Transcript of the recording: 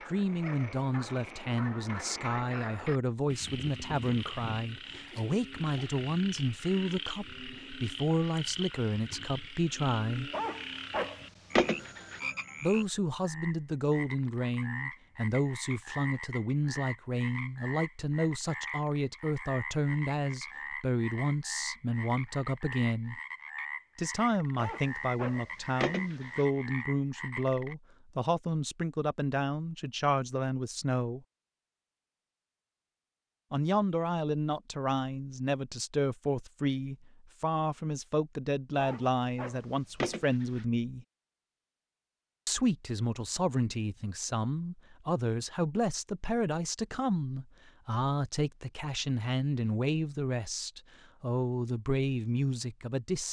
Dreaming when dawn's left hand was in the sky, I heard a voice within the tavern cry, "Awake, my little ones, and fill the cup, before life's liquor in its cup be dry." Those who husbanded the golden grain, and those who flung it to the winds like rain, alike to no such aureate earth are turned as, buried once, men want dug up again. 'Tis time, I think, by Wenlock town, the golden broom should blow, the hawthorn sprinkled up and down should charge the land with snow. On yonder island not to rise, never to stir forth free, far from his folk a dead lad lies, that once was friends with me. Sweet is mortal sovereignty, think some, others, how blessed the paradise to come. Ah, take the cash in hand and wave the rest. Oh, the brave music of a distant